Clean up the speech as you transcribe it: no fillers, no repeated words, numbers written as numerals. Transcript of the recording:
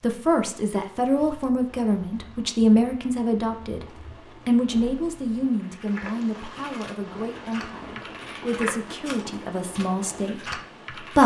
The first is that federal form of government which the Americans have adopted, and which enables the Union to combine the power of a great empire with the security of a small state.